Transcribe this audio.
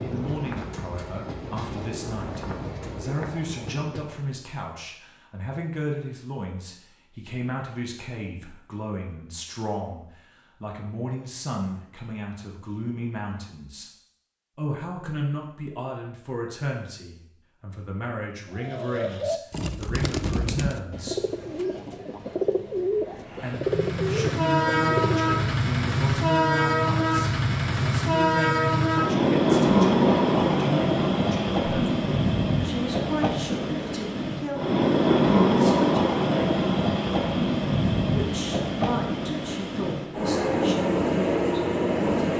In the morning, however, after this night, Zarathustra jumped up from his couch, and having girded his loins, he came out of his cave, glowing and strong, like a morning sun coming out of gloomy mountains. Oh, how can a knot be ardent for eternity, and for the marriage ring of rings, the ring of the returns? And should we not love each other from the bottom of our hearts? Must we then make a pledge against each other after we have loved each other perfectly? She was quite sure that it would kill her in spite of the pain, which might, she thought, especially prevent her wedding.